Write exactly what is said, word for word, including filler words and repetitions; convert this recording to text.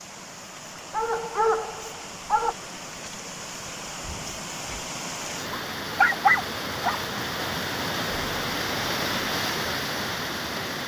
(no speech)